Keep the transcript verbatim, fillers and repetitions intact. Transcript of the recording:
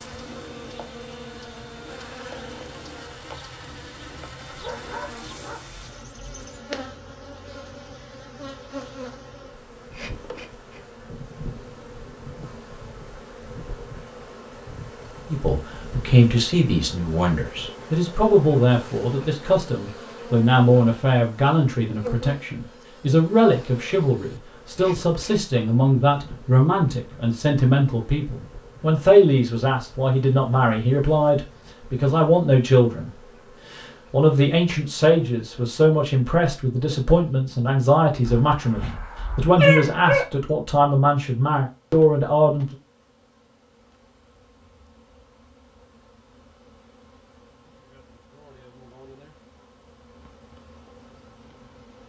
People who came to see these new wonders. It is probable, therefore, that this custom, though now more an affair of gallantry than of protection, is a relic of chivalry still subsisting among that romantic and sentimental people. When Thales was asked why he did not marry, he replied, "Because I want no children." One of the ancient sages was so much impressed with the disappointments and anxieties of matrimony that when he was asked at what time a man should marry, pure and ardent